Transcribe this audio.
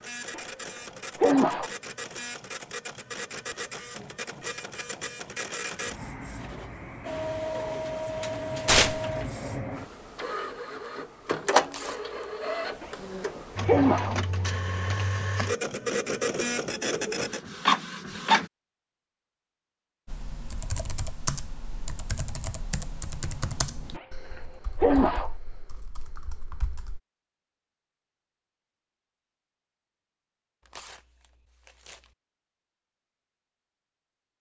(no speech)